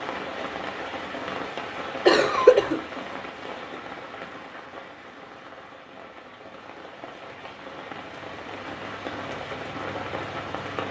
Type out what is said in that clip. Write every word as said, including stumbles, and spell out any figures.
(no speech)